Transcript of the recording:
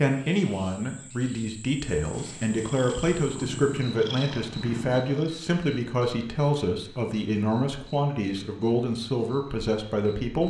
Can anyone read these details and declare Plato's description of Atlantis to be fabulous simply because he tells us of the enormous quantities of gold and silver possessed by the people?